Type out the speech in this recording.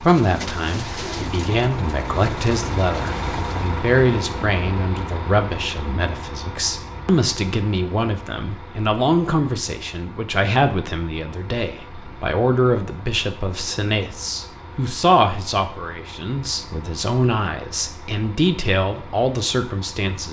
From that time, he began to neglect his leather and buried his brain under the rubbish of metaphysics. He promised to give me one of them in a long conversation which I had with him the other day, by order of the Bishop of Senés, who saw his operations with his own eyes and detailed all the circumstances